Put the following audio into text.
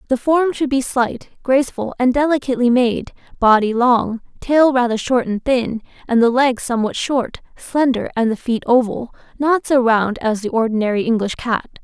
The form should be slight, graceful, and delicately made, body long, tail rather short and thin, and the legs somewhat short, slender, and the feet oval, not so round as the ordinary English cat.